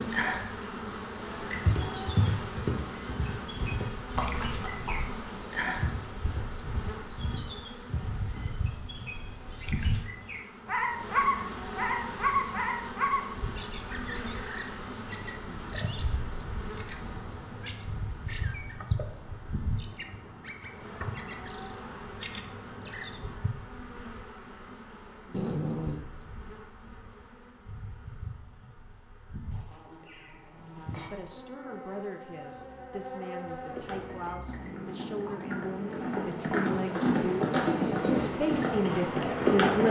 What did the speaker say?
But a sterner brother of his, this man with the tight blouse, the shoulder emblems, the trim legs and boots, his face seemed different, his